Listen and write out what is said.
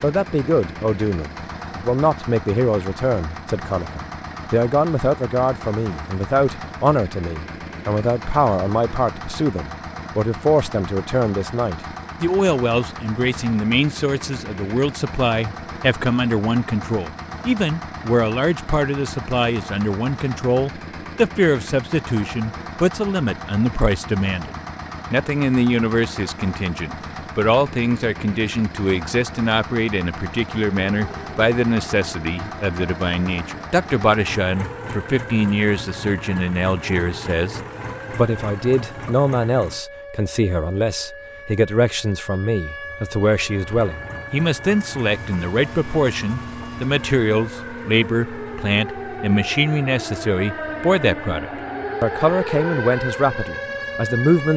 "Will that be good, O Duanan? It will not make the heroes return," said Connachar. "They are gone without regard for me, and without honour to me, and without power on my part to pursue them, or to force them to return this night." The oil wells, embracing the main sources of the world's supply, have come under one control. Even where a large part of the supply is under one control, the fear of substitution puts a limit on the price demanded. Nothing in the universe is contingent, but all things are conditioned to exist and operate in a particular manner by the necessity of the divine nature. Dr. Bodichon, for 15 years a surgeon in Algiers, says, "But if I did, no man else can see her unless he get directions from me as to where she is dwelling." He must then select in the right proportion the materials, labor, plant, and machinery necessary for that product. Her colour came and went as rapidly as the movements